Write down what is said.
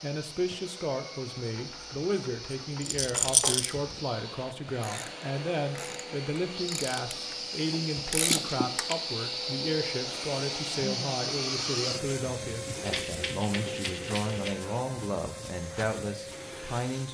An auspicious start was made, the Wizard taking the air after a short flight across the ground, and then, with the lifting gas aiding in pulling the craft upward, the airship started to sail high over the city of Philadelphia. At that moment she was drawing on a long glove and doubtless pining